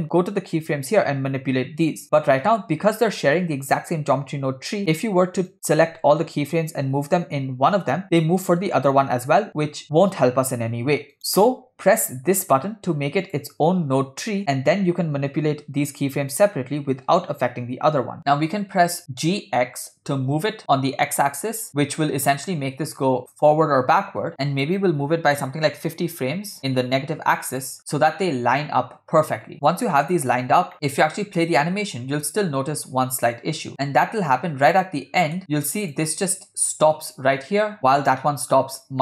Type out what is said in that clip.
go to the keyframes here and manipulate these. But right now, because they're sharing the exact same geometry node tree, if you were to select all the keyframes and move them in one of them, they move for the other one as well, which won't help us in any way. So press this button to make it its own node tree, and then you can manipulate these keyframes separately without affecting the other one. Now we can press GX to move it on the x-axis, which will essentially make this go forward or backward, and maybe we'll move it by something like 50 frames in the negative axis so that they line up perfectly. Once you have these lined up, if you actually play the animation, you'll still notice one slight issue, and that will happen right at the end. You'll see this just stops right here while that one stops